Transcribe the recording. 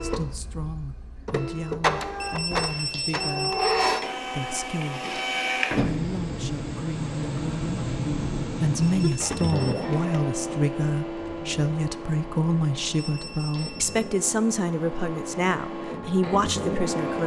Still strong and young and warm with vigor, but skilled by launch of green glow. And many a storm of wildest rigor shall yet break all my shivered bow. Expected some sign of repugnance now, and he watched the prisoner